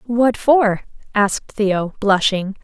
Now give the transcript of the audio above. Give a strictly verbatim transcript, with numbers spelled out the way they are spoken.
"What for?" asked Theo, blushing.